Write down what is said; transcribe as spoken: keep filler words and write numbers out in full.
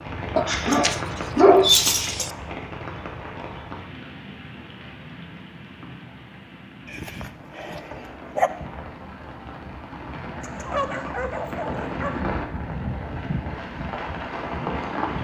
(no speech)